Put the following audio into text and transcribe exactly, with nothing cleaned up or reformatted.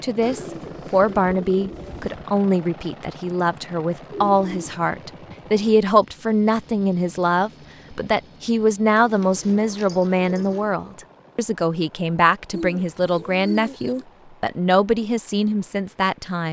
To this, poor Barnaby could only repeat that he loved her with all his heart, that he had hoped for nothing in his love, but that he was now the most miserable man in the world. Years ago he came back to bring his little grandnephew, but nobody has seen him since that time.